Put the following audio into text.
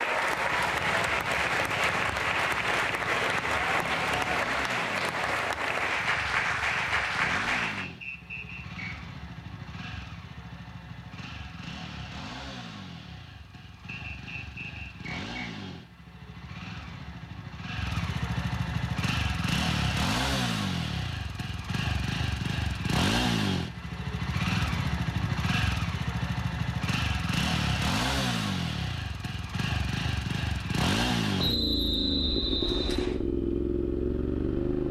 (no speech)